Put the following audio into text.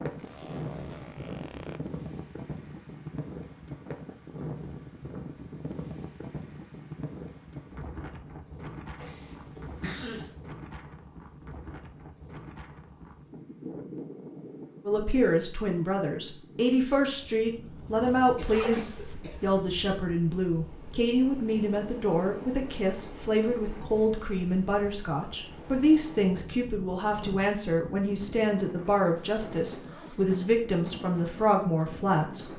will appear as twin brothers. 81st Street, let him out, please, yelled the shepherd in blue. Katy would meet him at the door with a kiss flavored with cold cream and butterscotch. But these things Cupid will have to answer when he stands at the bar of justice with his victims from the Frogmore Flats.